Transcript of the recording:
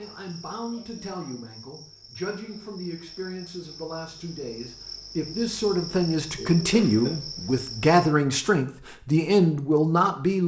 I'm bound to tell you, Mankel, judging from the experiences of the last 2 days, if this sort of thing is to continue with gathering strength, the end will not be